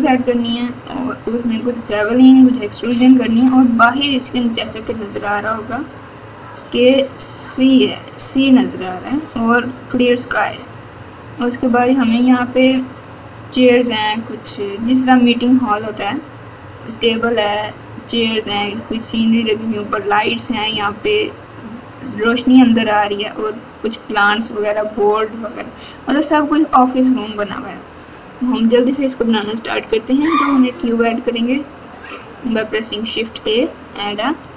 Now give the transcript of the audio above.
Add करनी है और उसमें कुछ ट्रैवलिंग, कुछ एक्सट्रूजन करनी है। और बाहर इसके जैसा कि नज़र आ रहा होगा कि सी है, सी नज़र आ रहा है और क्लियर स्काई है। उसके बाद हमें यहाँ पे चेयर्स हैं, कुछ जिस तरह मीटिंग हॉल होता है, टेबल है, चेयर्स हैं, कुछ सीनरी लगी हुई, ऊपर लाइट्स हैं, यहाँ पे रोशनी अंदर आ रही है और कुछ प्लांट्स वगैरह, बोर्ड वगैरह, मतलब सब कुछ ऑफिस रूम बना हुआ है। तो हम जल्दी से इसको बनाना स्टार्ट करते हैं। तो हम एक क्यूब ऐड करेंगे by pressing Shift A, add